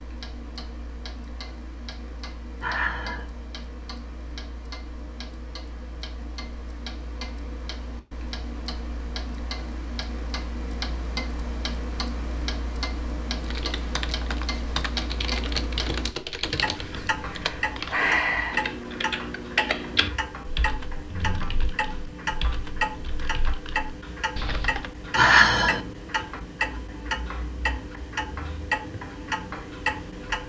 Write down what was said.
(no speech)